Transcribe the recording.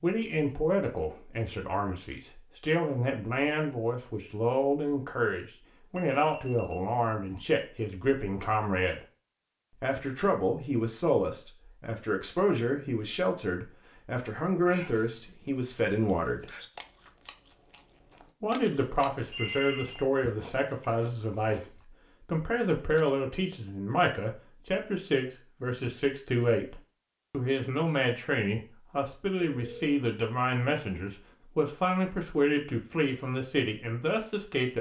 "Witty and poetical," answered Armistice, still in that bland voice which lulled and encouraged, when it ought to have alarmed and checked his gripping comrade. After trouble he was solaced, after exposure he was sheltered, after hunger and thirst he was fed and watered. Why did the prophets preserve the story of the sacrifices of Isaac? Compare the parallel teachings in Micah chapter 6, verses 6-8. Through his nomad training, hospitably received the divine messengers, was finally persuaded to flee from the city and thus escape the